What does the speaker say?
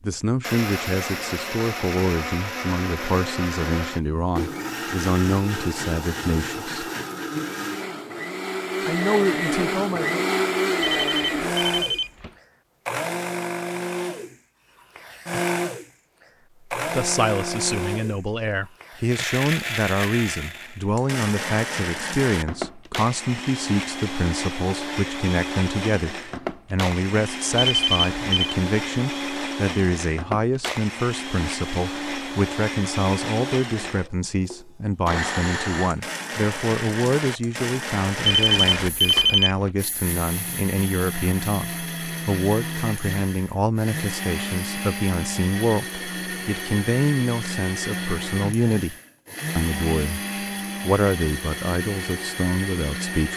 This notion, which has its historical origin among the Parsis of ancient Iran, is unknown to savage nations. I know that you take all my... Thus Silas assuming a noble air. He has shown that our reason, dwelling on the facts of experience, constantly seeks the principles which connect them together, and only rests satisfied in the conviction that there is a highest and first principle which reconciles all their discrepancies and binds them into one. Therefore, a word is usually found in their languages analogous to none in any European tongue, a word comprehending all manifestations of the unseen world, yet conveying no sense of personal unity. I'm a boy. What are they but idols of stone without speech